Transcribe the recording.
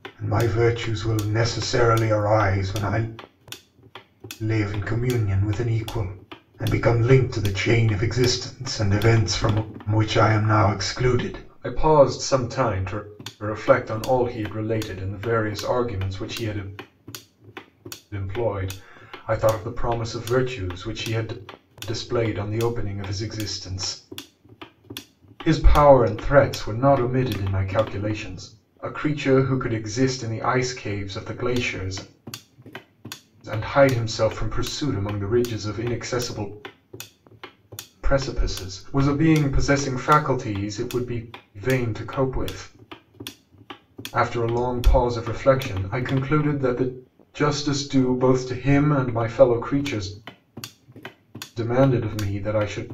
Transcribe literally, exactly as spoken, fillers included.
and my virtues will necessarily arise when I live in communion with an equal, and become linked to the chain of existence and events from which I am now excluded. I paused some time to reflect on all he had related and the various arguments which he had employed. I thought of the promise of virtues which he had displayed on the opening of his existence. His power and threats were not omitted in my calculations. A creature who could exist in the ice caves of the glaciers and hide himself from pursuit among the ridges of inaccessible precipices was a being possessing faculties it would be vain to cope with. After a long pause of reflection, I concluded that the justice due both to him and my fellow creatures demanded of me that I should